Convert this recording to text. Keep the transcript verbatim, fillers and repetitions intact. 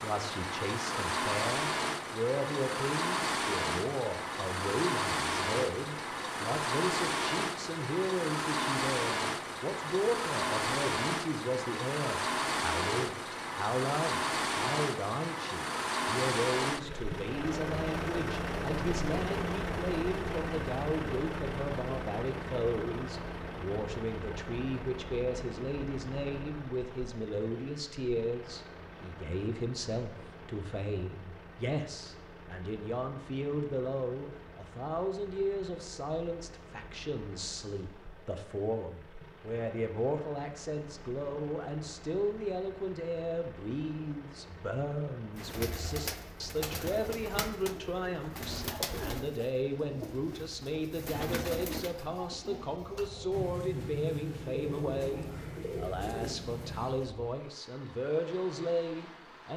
Was she chased and fair, where the appeased, or wore a romance head, what lace of cheeks and heroes did she wear? What daughter of her beauties was the heir? How lived, how loved, how died she? He arose to raise a language, and his land he craved from the dowd yoke of her barbaric foes, watering the tree which bears his lady's name with his melodious tears. He gave himself to fame. Yes, and in yon field below, a thousand years of silenced factions sleep, the Forum, where the immortal accents glow, and still the eloquent air breathes, burns with systems. The Trevally Hundred triumphs, and the day when Brutus made the dagger's edge surpass the conqueror's sword in bearing fame away. Alas for Tully's voice and Virgil's lay,